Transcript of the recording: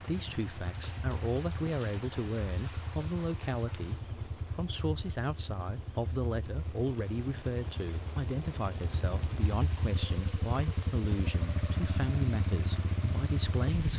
These true facts are all that we are able to learn of the locality from sources outside of the letter already referred to. Identified herself beyond question by allusion to family matters by displaying the